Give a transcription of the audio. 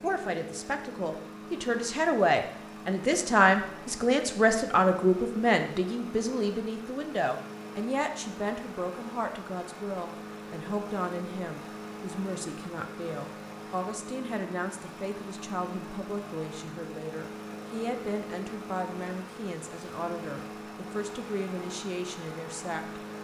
Horrified at the spectacle, he turned his head away, and at this time his glance rested on a group of men digging busily beneath the window. And yet she bent her broken heart to God's will, and hoped on in him, whose mercy cannot fail. Augustine had announced the faith of his childhood publicly, she heard later. He had been entered by the Manichaeans as an auditor, the first degree of initiation in their sect.